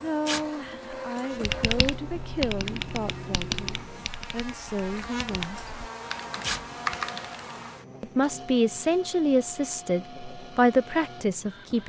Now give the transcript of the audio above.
No, I would go to the kiln, thought Walter, and so he went. Must be essentially assisted by the practice of keeping